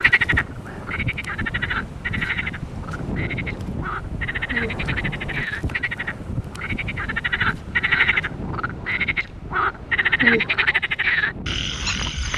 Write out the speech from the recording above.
(no speech)